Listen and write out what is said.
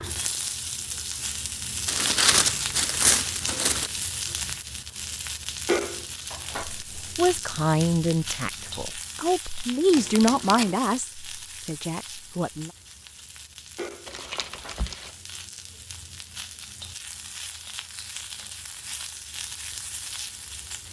Was kind and tactful. "Oh, please do not mind us," said Jack. "What?"